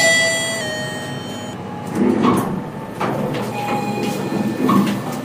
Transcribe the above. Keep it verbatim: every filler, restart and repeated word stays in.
(no speech)